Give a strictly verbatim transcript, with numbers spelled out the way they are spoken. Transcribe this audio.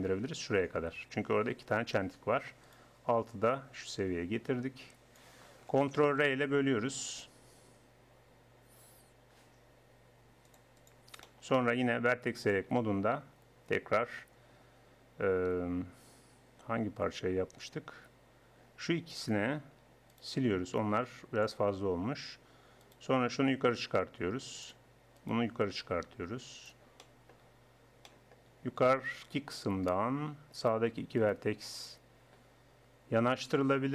indirebiliriz şuraya kadar. Çünkü orada iki tane çentik var. altı da şu seviyeye getirdik. Ctrl R ile bölüyoruz. Sonra yine Vertex Select modunda tekrar e, hangi parçayı yapmıştık? Şu ikisini siliyoruz. Onlar biraz fazla olmuş. Sonra şunu yukarı çıkartıyoruz. Bunu yukarı çıkartıyoruz. Yukarıki kısımdan sağdaki iki vertex yanaştırılabilir.